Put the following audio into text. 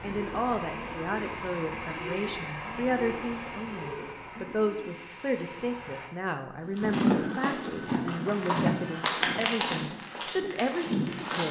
and in all that chaotic hurry of preparation 3 other things only, but those with clear distinctness now I remember: glasses and Roman decadence, everything. Shouldn't everything secure